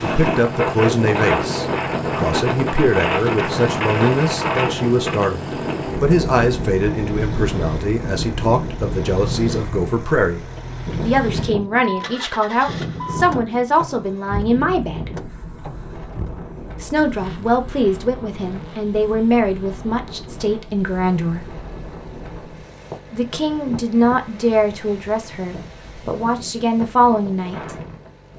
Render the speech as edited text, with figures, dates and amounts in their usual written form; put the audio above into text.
picked up the cloisonné vase. Across it he peered at her with such loneliness that she was startled. But his eyes faded into impersonality as he talked of the jealousies of Gopher Prairie. The others came running and each called out, "Someone has also been lying in my bed." Snowdrop well pleased went with him, and they were married with much state and grandeur. The king did not dare to address her, but watched again the following night.